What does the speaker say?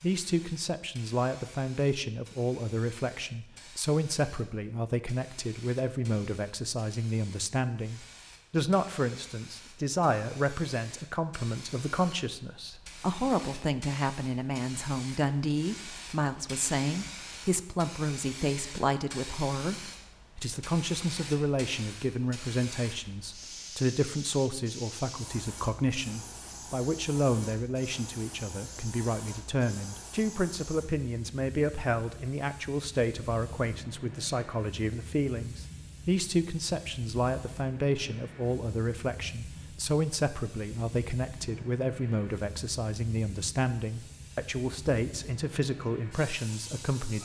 These two conceptions lie at the foundation of all other reflection, so inseparably are they connected with every mode of exercising the understanding. Does not, for instance, desire represent a complement of the consciousness? A horrible thing to happen in a man's home, Dundee, Miles was saying, his plump rosy face blighted with horror. It is the consciousness of the relation of given representations to the different sources or faculties of cognition, by which alone their relation to each other can be rightly determined. Two principal opinions may be upheld in the actual state of our acquaintance with the psychology of the feelings. These two conceptions lie at the foundation of all other reflection, so inseparably are they connected with every mode of exercising the understanding. Actual states into physical impressions accompanied